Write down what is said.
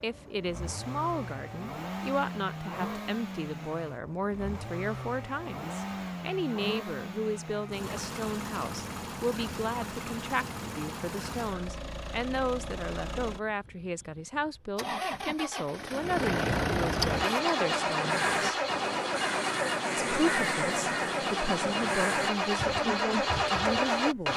If it is a small garden, you ought not to have to empty the boiler more than 3 or 4 times. Any neighbor who is building a stone house will be glad to contract with you for the stones, and those that are left over after he has got his house built can be sold to another neighbor who is building another stone house. As proof of this, the peasant had brought from his retrieval 100 rubles.